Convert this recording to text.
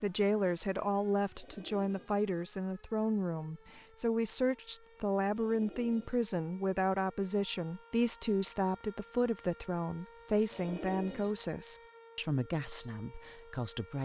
The jailers had all left to join the fighters in the throne room, so we searched the labyrinthine prison without opposition. These two stopped at the foot of the throne, facing Thancosus. From a gas lamp cast a bright